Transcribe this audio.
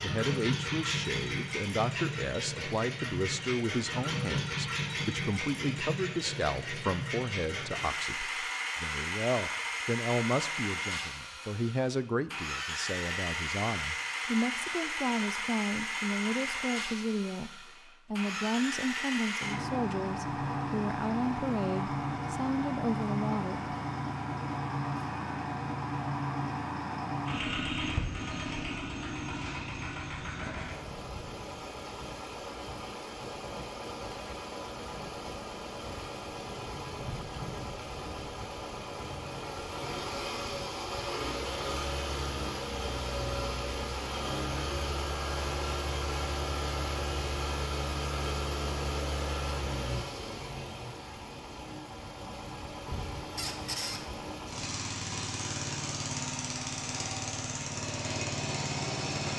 The head of H was shaved, and Dr. S applied the blister with his own hands, which completely covered the scalp from forehead to occiput. Very well. Then L must be a gentleman, for he has a great deal to say about his honor. The Mexican flag was flying in the little square presidio, and the drums and trumpets of the soldiers, who were out on parade, sounded over the water.